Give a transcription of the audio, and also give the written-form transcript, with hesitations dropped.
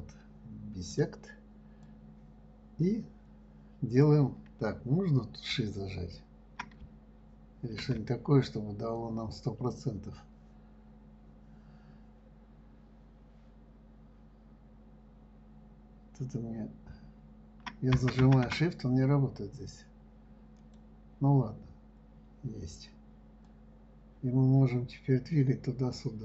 bisect. И делаем так. Можно тут Shift зажать? Или что-нибудь такое, чтобы дало нам 100%. Тут у меня... Я зажимаю Shift, он не работает здесь. Ну ладно. Есть. И мы можем теперь двигать туда-сюда.